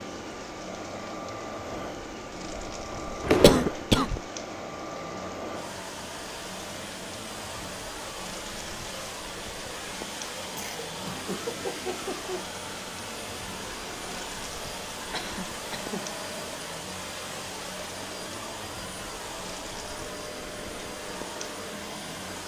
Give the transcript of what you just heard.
(no speech)